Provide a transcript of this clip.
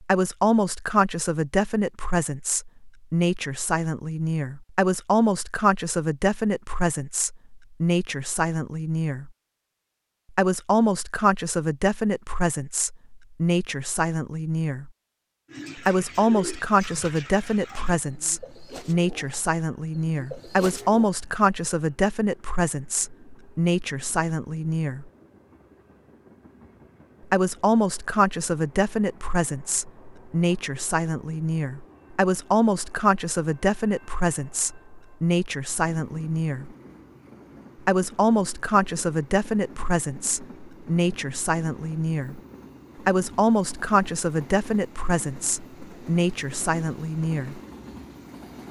I was almost conscious of a definite presence, nature silently near. I was almost conscious of a definite presence, nature silently near. I was almost conscious of a definite presence, nature silently near. I was almost conscious of a definite presence, nature silently near. I was almost conscious of a definite presence, nature silently near. I was almost conscious of a definite presence, nature silently near. I was almost conscious of a definite presence, nature silently near. I was almost conscious of a definite presence, nature silently near. I was almost conscious of a definite presence, nature silently near.